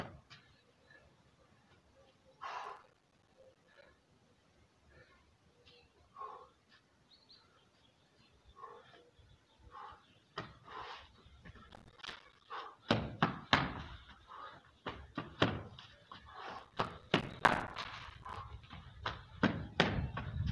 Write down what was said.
(no speech)